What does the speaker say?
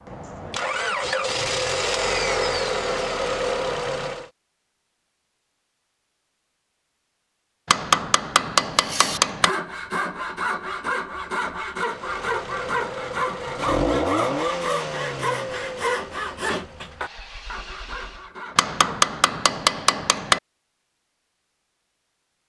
(no speech)